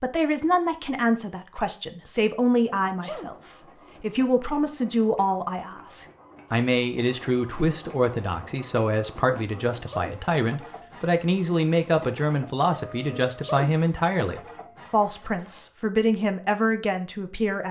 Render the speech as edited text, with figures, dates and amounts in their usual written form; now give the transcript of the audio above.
But there is none that can answer that question, save only I myself, if you will promise to do all I ask. I may, it is true, twist orthodoxy so as partly to justify a tyrant, but I can easily make up a German philosophy to justify him entirely. False prince, forbidding him ever again to appear